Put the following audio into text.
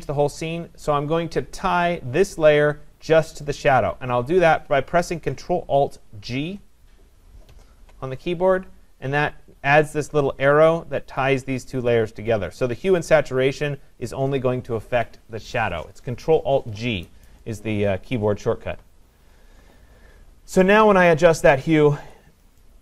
the whole scene, so I'm going to tie this layer just to the shadow. And I'll do that by pressing Control-Alt-G on the keyboard, and that adds this little arrow that ties these two layers together. So the hue and saturation is only going to affect the shadow. It's Control-Alt-G is the keyboard shortcut. So now when I adjust that hue,